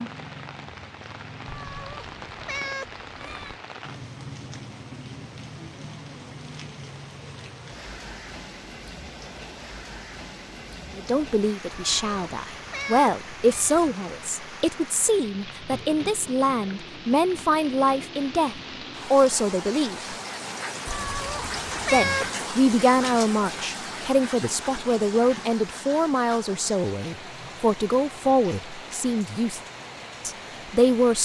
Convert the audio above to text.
I don't believe that we shall die. Well, if so holds, it would seem that in this land men find life in death, or so they believe. Then, we began our march, heading for the spot where the road ended 4 miles or so away, for to go forward seemed useless. They were